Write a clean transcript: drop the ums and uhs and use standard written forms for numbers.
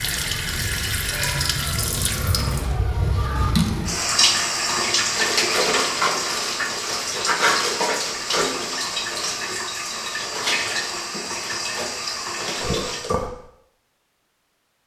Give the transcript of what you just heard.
(no speech)